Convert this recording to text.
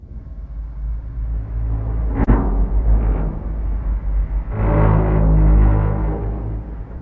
(no speech)